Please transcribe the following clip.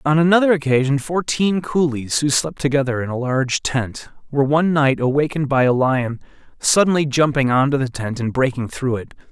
On another occasion, 14 coolies who slept together in a large tent were one night awakened by a lion suddenly jumping onto the tent and breaking through it.